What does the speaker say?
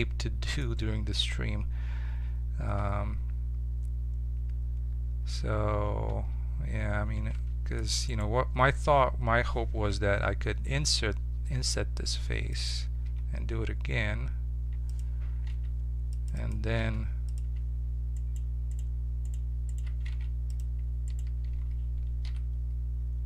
to do during the stream. So yeah, I mean, because you know what my hope was that I could inset this face and do it again, and then